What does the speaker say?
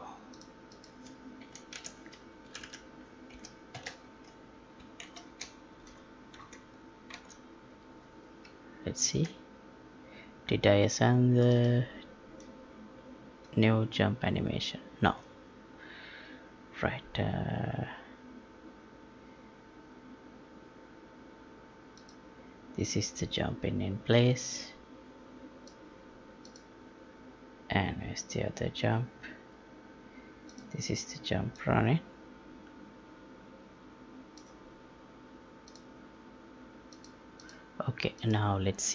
Let's see. Did I assign the new jump animation? No. Right. This is the jumping in place. And where's the other jump? This is the jump running. Okay, now let's see.